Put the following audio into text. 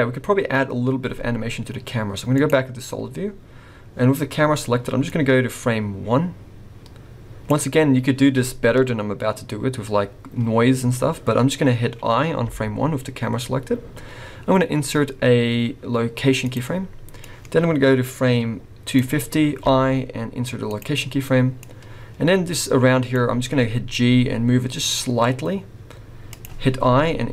We could probably add a little bit of animation to the camera. So I'm going to go back into Solid View, and with the camera selected, I'm just going to go to frame 1. Once again, you could do this better than I'm about to do it with like noise and stuff, but I'm just going to hit I on frame 1 with the camera selected. I'm going to insert a location keyframe. Then I'm going to go to frame 250, I, and insert a location keyframe. And then just around here, I'm just going to hit G and move it just slightly. Hit I and